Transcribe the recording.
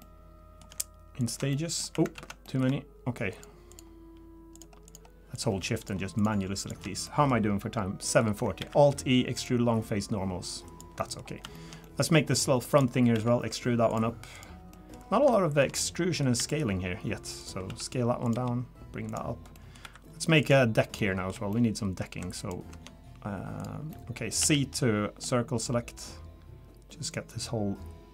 in stages. Oh, too many. Okay. Let's hold shift and just manually select these. How am I doing for time? 740. Alt-E, extrude long face normals. That's okay. Let's make this little front thing here as well. Extrude that one up. Not a lot of extrusion and scaling here yet. So scale that one down, bring that up. Let's make a deck here now as well. We need some decking. So, okay, C to circle select. Just get this whole